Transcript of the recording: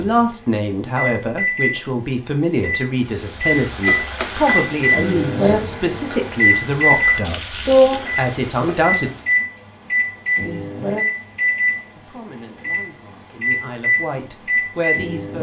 Last named, however, which will be familiar to readers of Tennyson, probably alludes specifically to the rock dove, as it undoubtedly a prominent landmark in the Isle of Wight, where these birds